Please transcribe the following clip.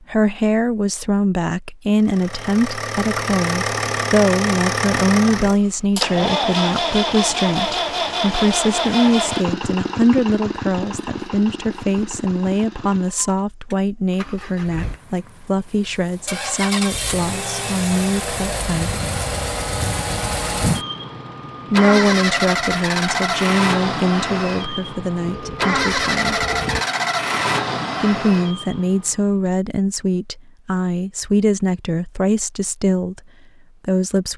Her hair was thrown back in an attempt at a comb, though, like her own rebellious nature, it could not brook restraint, and persistently escaped in 100 little curls that fringed her face and lay upon the soft white nape of her neck like fluffy shreds of sunlit floss on new cut fibers. No one interrupted her until Jane went in to robe her for the night and retired. In queens that made so red and sweet, aye, sweet as nectar, thrice distilled, those lips